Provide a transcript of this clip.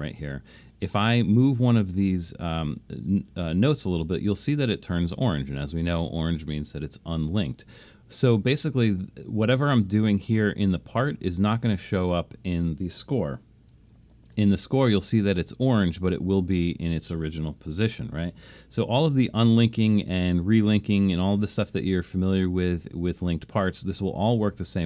right here. If I move one of these notes a little bit, you'll see that it turns orange. And as we know, orange means that it's unlinked. So basically, whatever I'm doing here in the part is not going to show up in the score. In the score, you'll see that it's orange, but it will be in its original position, right? So all of the unlinking and relinking and all the stuff that you're familiar with linked parts, this will all work the same